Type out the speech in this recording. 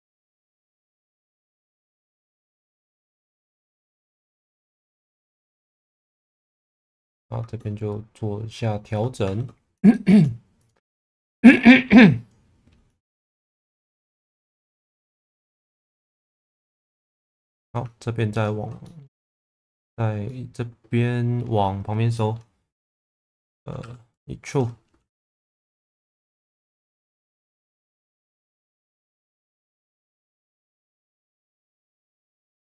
好，这边就做一下调整。好，这边在这边往旁边收，一处。